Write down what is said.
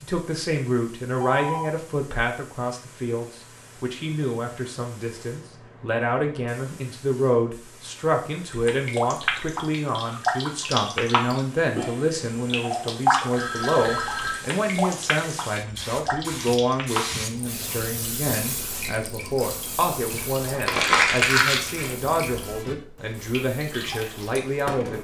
He took the same route, and arriving at a footpath across the fields, which he knew after some distance, led out again into the road, struck into it, and walked quickly on. He would stop every now and then to listen when there was the least noise below, and when he had satisfied himself, he would go on whistling and stirring again, as before, pocket with one hand, as we had seen the Dodger hold it, and drew the handkerchief lightly out of it